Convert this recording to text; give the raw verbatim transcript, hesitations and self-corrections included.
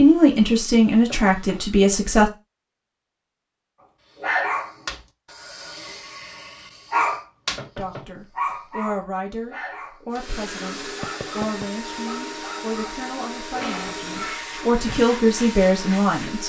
Seemingly interesting and attractive to be a successful. Doctor, or a writer, or a president, or a ranchman, or the colonel of a fighting regiment, or to kill grizzly bears and lions.